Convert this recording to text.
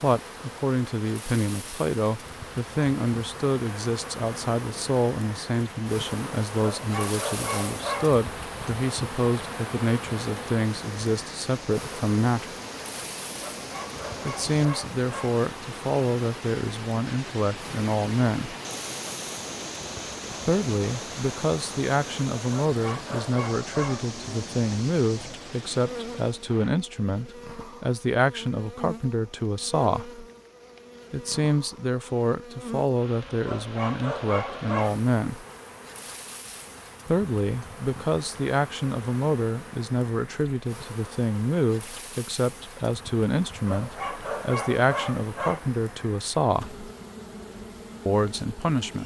But, according to the opinion of Plato, the thing understood exists outside the soul in the same condition as those under which it is understood, for he supposed that the natures of things exist separate from matter. It seems, therefore, to follow that there is one intellect in all men. Thirdly, because the action of a motor is never attributed to the thing moved, except as to an instrument, as the action of a carpenter to a saw. It seems, therefore, to follow that there is one intellect in all men. Thirdly, because the action of a motor is never attributed to the thing moved, except as to an instrument, as the action of a carpenter to a saw. Rewards and punishment.